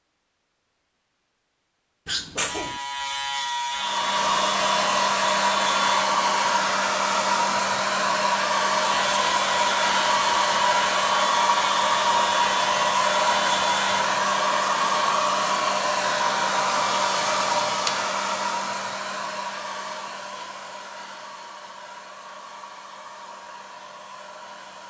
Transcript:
(no speech)